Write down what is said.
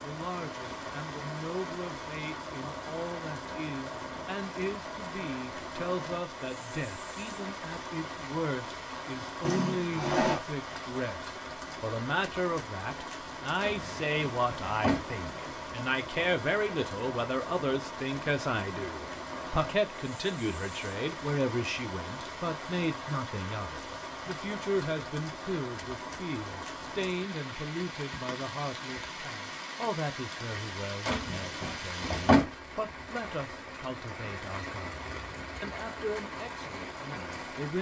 the largest and the nobler fate in all that is and is to be, tells us that death, even at its worst, is only perfect rest. For the matter of that, I say what I think, and I care very little whether others think as I do." Paquette continued her trade wherever she went, but made nothing of it. The future has been filled with fear, stained and polluted by the heartless past. "All that is very well," answered Candide, "but let us cultivate our garden." And after an excellent dinner they went